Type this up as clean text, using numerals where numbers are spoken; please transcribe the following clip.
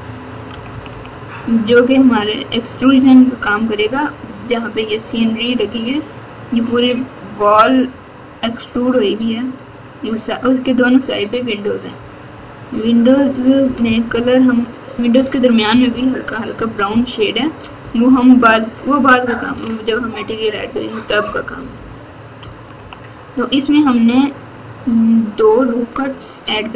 जो कि हमारे एक्सट्रूजन का काम करेगा। जहाँ पे ये सीनरी लगी है, ये पूरी वॉल एक्सट्रूड हुई भी है, उसके दोनों साइड पे विंडोज़ हैं। विंडोज़ में कलर हम विंडोज़ के दरमियान में भी हल्का हल्का ब्राउन शेड है, वो बाद का काम है, जब हम मटेरियल ऐड करेंगे तब का काम है। तो इसमें हमने 2 रू कट्स ऐड